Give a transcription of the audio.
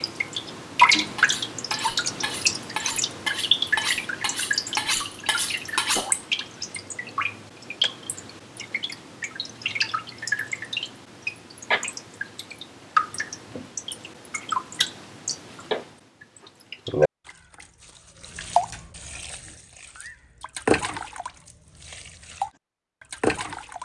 (no speech)